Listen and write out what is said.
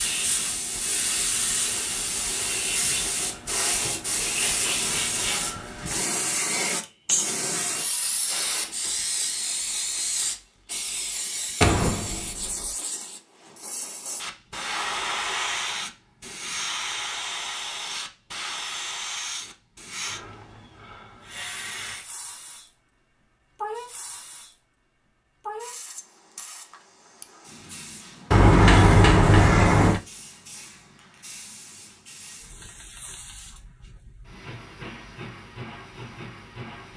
(no speech)